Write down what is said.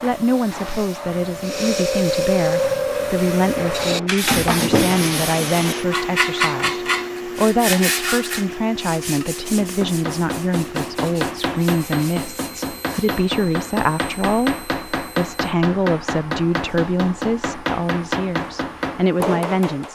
Let no one suppose that it is an easy thing to bear, the relentlessly lucid understanding that I then first exercised, or that in its first enfranchisement the timid vision does not yearn for its old screens and mists. Could it be Teresa after all? This tangle of subdued turbulences, all these years. And it was my vengeance